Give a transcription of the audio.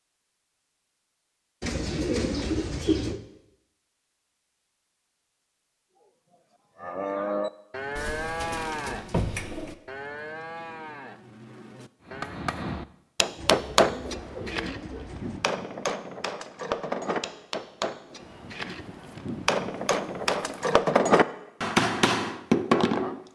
(no speech)